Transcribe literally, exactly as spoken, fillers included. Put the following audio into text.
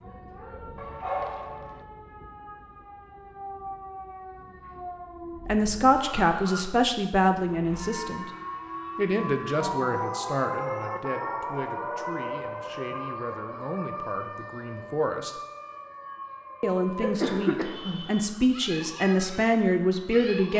And the Scotch cat was especially babbling and insistent. It ended just where it had started, on a dead twig of a tree in a shady, rather lonely part of the green forest. And things to eat, and speeches, and the Spaniard was bearded again